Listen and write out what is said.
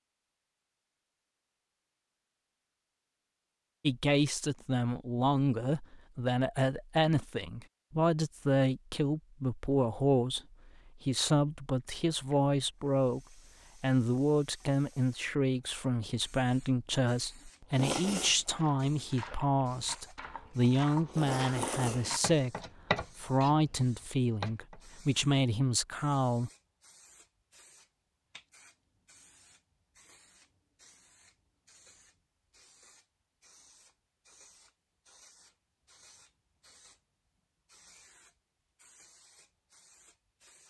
He gazed at them longer than at anything. "Why did they kill the poor horse?" he sobbed, but his voice broke, and the words came in shrieks from his panting chest. And each time he paused, the young man had a sick, frightened feeling, which made him scowl.